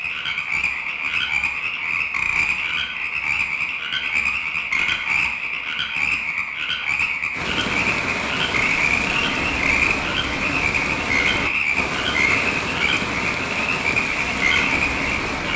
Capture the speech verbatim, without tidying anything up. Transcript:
(no speech)